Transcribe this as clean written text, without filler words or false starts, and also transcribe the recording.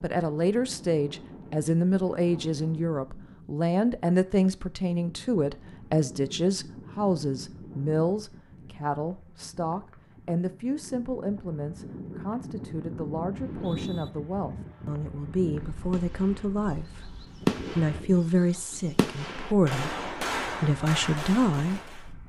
But at a later stage, as in the Middle Ages in Europe, land and the things pertaining to it, as ditches, houses, mills, cattle, stock, and the few simple implements constituted the larger portion of the wealth. It will be before they come to life, and I feel very sick and poorly, and if I should die,